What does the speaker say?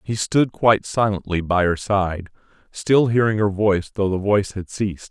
He stood quite silently by her side, still hearing her voice, though the voice had ceased.